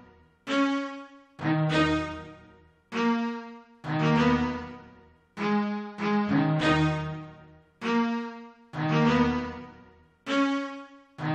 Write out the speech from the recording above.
(no speech)